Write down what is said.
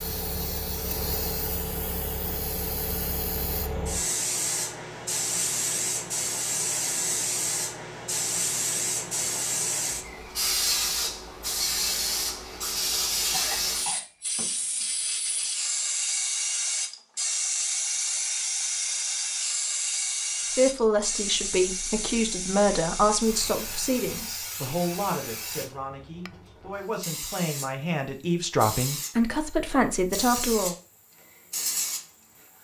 Fearful lest he should be accused of murder, asked me to stop the proceedings. The whole lot of it, said Ronicky, though I wasn't playing my hand at eavesdropping. And Cuthbert fancied that after all,